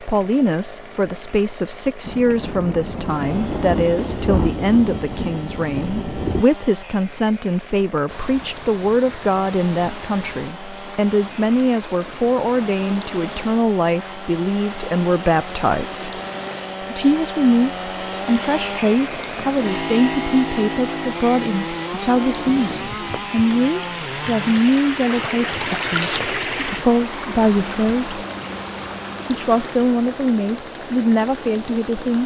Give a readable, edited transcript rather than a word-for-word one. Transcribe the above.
Paulinus, for the space of 6 years from this time, that is, till the end of the king's reign, with his consent and favour preached the word of God in that country, and as many as were foreordained to eternal life believed and were baptized. The tea was removed, and fresh trays, covered with dainty pink papers, were brought in and shall be finished, and you will have a new yellow paper for tea, to fold about your throat. Each was so wonderfully made, that it never failed to hit the thing